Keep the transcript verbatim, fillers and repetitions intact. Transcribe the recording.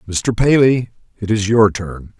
Mister Paley, it is your turn.